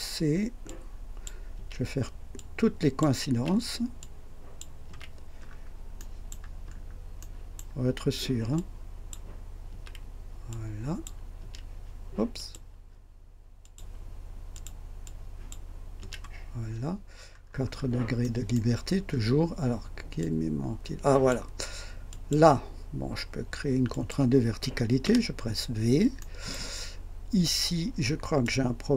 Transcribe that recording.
C. Je vais faire toutes les coïncidences. Pour être sûr. Hein. Voilà. Oups. Voilà. 4 degrés de liberté, toujours. Alors, qui m'est manqué? Ah, voilà. Là, bon, je peux créer une contrainte de verticalité. Je presse V. Ici, je crois que j'ai un problème.